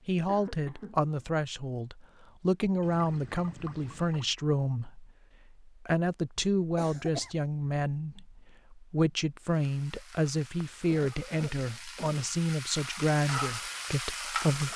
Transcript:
He halted on the threshold, looking around the comfortably furnished room, and at the two well-dressed young men which it framed, as if he feared to enter on a scene of such grandeur.